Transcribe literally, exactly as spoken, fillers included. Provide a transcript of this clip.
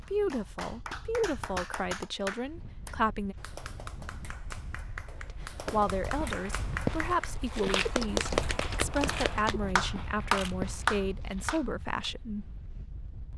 Beautiful, beautiful, cried the children, clapping their while their elders, perhaps equally pleased, expressed their admiration after a more staid and sober fashion.